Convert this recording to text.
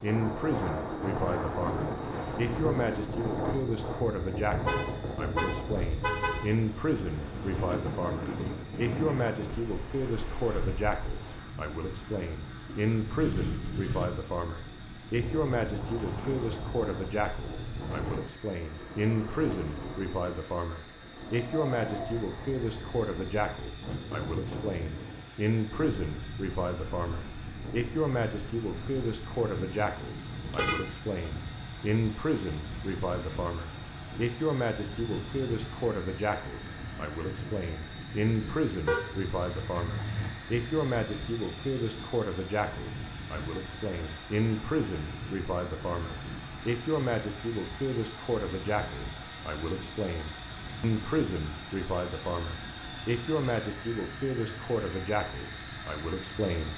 "In prison," replied the farmer. "If your majesty will kill this court of a jackal, I will explain." "In prison," replied the farmer. "If your majesty will clear this court of the jackals, I will explain." "In prison," replied the farmer. "If your majesty will clear this court of the jackals, I will explain." "In prison," replied the farmer. "If your majesty will clear this court of the jackals, I will explain." "In prison," replied the farmer. "If your majesty will clear this court of the jackals, I will explain." "In prison," replied the farmer. "If your majesty will clear this court of the jackals, I will explain." "In prison," replied the farmer. "If your majesty will clear this court of the jackals, I will explain." "In prison," replied the farmer. "If your majesty will clear this court of the jackals, I will explain." "In prison," replied the farmer. "If your majesty will clear this court of the jackals, I will explain."